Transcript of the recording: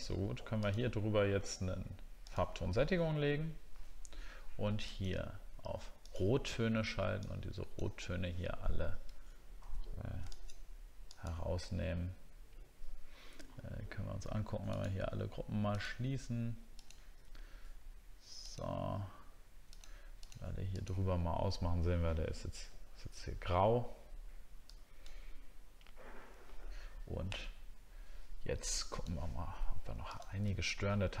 So gut, können wir hier drüber jetzt einen Farbton Sättigung legen und hier auf Rottöne schalten und diese Rottöne hier alle herausnehmen. Können wir uns angucken, wenn wir hier alle Gruppen mal schließen. So, alle hier drüber mal ausmachen, sehen wir, der ist jetzt hier grau. Und jetzt gucken wir mal, ob wir noch einige störende Teile